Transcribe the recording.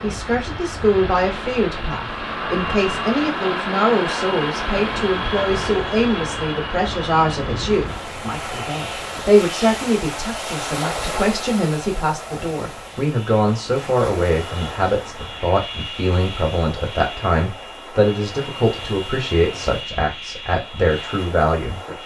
He skirted the school by a field path, in case any of those narrow souls paid to employ so aimlessly the precious hours of his youth might be there. They would certainly be tactless enough to question him as he passed the door. We have gone so far away from the habits of thought and feeling prevalent at that time that it is difficult to appreciate such acts at their true value.